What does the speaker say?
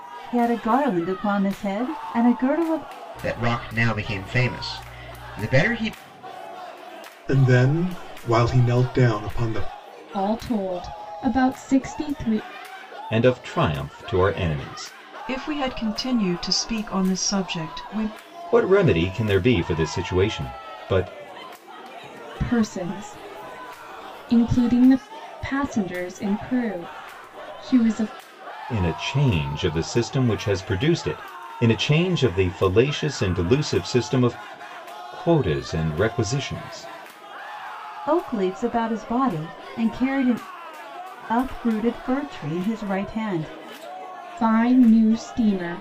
He had a garland upon his head, and a girdle of... That rock now became famous. The better he... And then, while he knelt down upon the... All told, about 63... And of triumph to our enemies. If we had continued to speak on this subject, we... What remedy can there be for this situation, but... Persons, including the passengers in Peru. She was a... In a change of the system which has produced it, in a change of the fallacious and delusive system of quotas and requisitions. Oak leaves about his body, and carried an uprooted fir tree in his right hand. Fine new steamer,